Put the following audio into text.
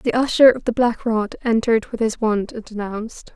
The usher of the black rod entered with his wand and announced,